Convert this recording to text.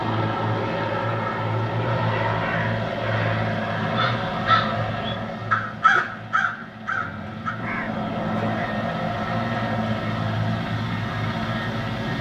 (no speech)